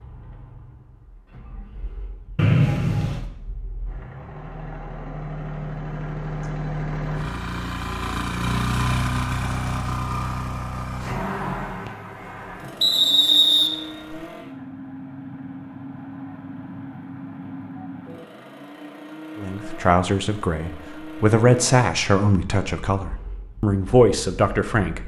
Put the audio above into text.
Trousers of gray, with a red sash her only touch of color. Voice of Dr. Frank,